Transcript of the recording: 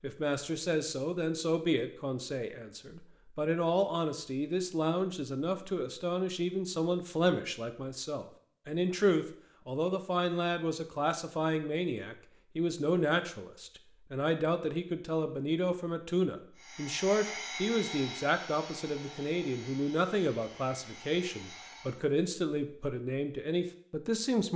"If master says so, then so be it," Conseil answered. "But in all honesty, this lounge is enough to astonish even someone Flemish like myself." And in truth, although the fine lad was a classifying maniac, he was no naturalist, and I doubt that he could tell a bonito from a tuna. In short, he was the exact opposite of the Canadian, who knew nothing about classification, but could instantly put a name to anything. But this seems